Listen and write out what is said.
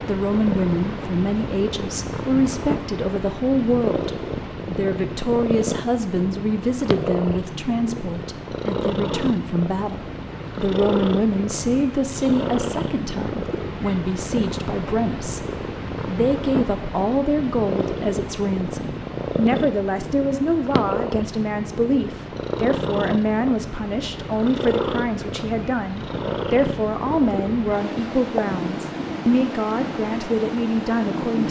The Roman women, for many ages, were respected over the whole world. Their victorious husbands revisited them with transport at their return from battle. The Roman women saved the city a second time when besieged by Brennus. They gave up all their gold as its ransom. Nevertheless, there was no law against a man's belief. Therefore, a man was punished only for the crimes which he had done. Therefore, all men were on equal grounds. May God grant that it may be done according to